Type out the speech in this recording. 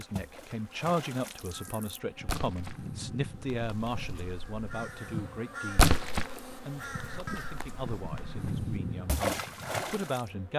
neck came charging up to us upon a stretch of common, sniffed the air martially as one about to do great deeds, and suddenly thinking otherwise in his green young heart, put about and